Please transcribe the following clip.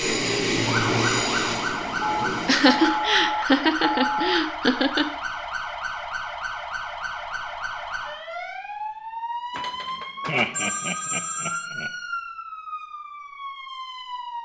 (no speech)